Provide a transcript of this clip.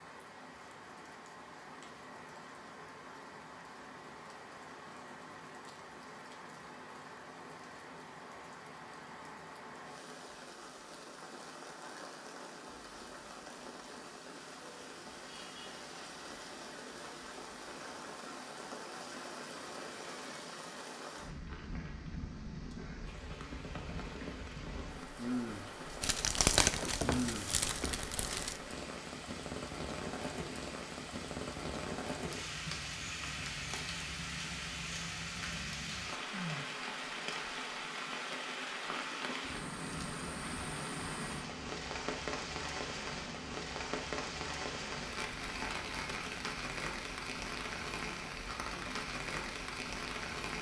(no speech)